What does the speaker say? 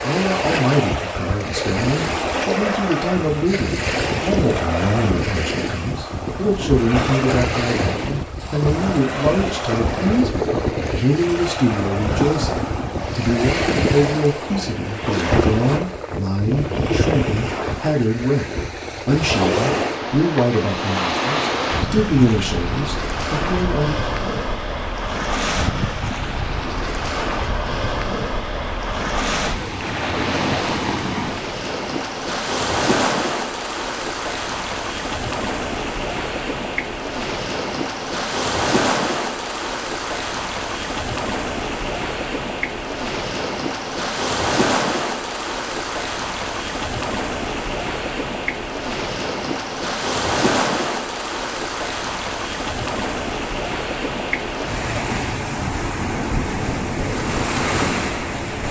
Lord Almighty, he cried despairingly, what makes you retard my delivery? All will come when the replenishment comes. Little children come to that cry often, and the large tub amazement came into the studio rejoicing to be left at the pleasure of Pisidia, the drawn, lined, shrunken, haggard wretch, unshaven, blue white about the nostrils, stooping in the shoulders, appearing on